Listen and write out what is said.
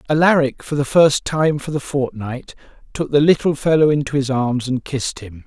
Alaric, for the first time for the fortnight, took the little fellow into his arms and kissed him.